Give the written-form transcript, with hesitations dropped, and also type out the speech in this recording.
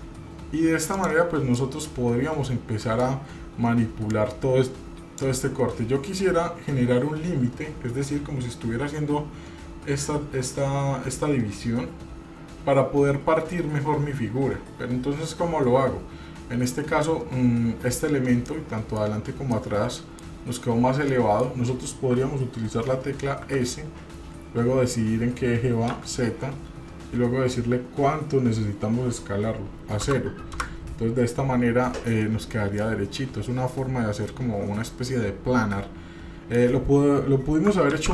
Y de esta manera pues nosotros podríamos empezar a manipular todo este corte. Yo quisiera generar un límite, es decir, como si estuviera haciendo esta división para poder partir mejor mi figura. Pero entonces, ¿cómo lo hago? En este caso, este elemento, tanto adelante como atrás, nos quedó más elevado. Nosotros podríamos utilizar la tecla S, luego decidir en qué eje va, Z, y luego decirle cuánto necesitamos escalarlo, a 0. Entonces de esta manera nos quedaría derechito. Es una forma de hacer como una especie de planar. Lo pudimos haber hecho